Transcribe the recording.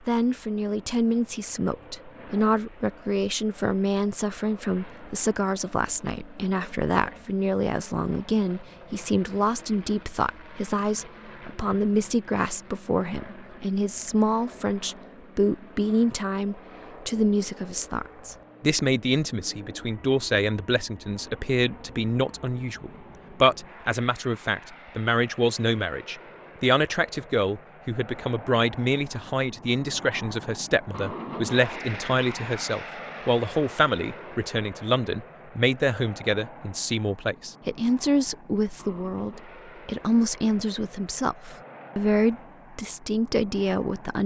Then for nearly 10 minutes he smoked, an odd recreation for a man suffering from the cigars of last night, and after that, for nearly as long again, he seemed lost in deep thought, his eyes upon the misty grass before him, and his small French boot beating time to the music of his thoughts. This made the intimacy between D'Orsay and the Blessingtons appear to be not unusual. But, as a matter of fact, the marriage was no marriage. The unattractive girl, who had become a bride merely to hide the indiscretions of her stepmother, was left entirely to herself, while the whole family, returning to London, made their home together in Seymour Place. It answers with the world. It almost answers with himself. A very distinct idea with the